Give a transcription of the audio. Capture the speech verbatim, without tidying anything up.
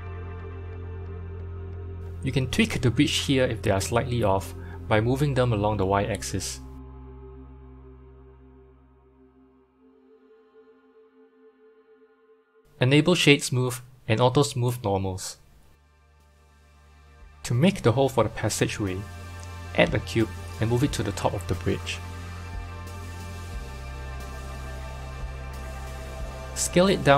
You can tweak the bridge here if they are slightly off by moving them along the y-axis. Enable Shade Smooth and Auto Smooth Normals. To make the hole for the passageway, add a cube and move it to the top of the bridge. Scale it down